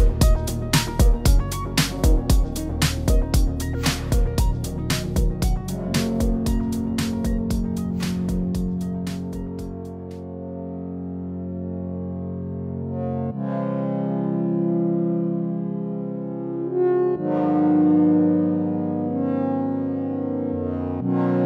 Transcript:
(no speech)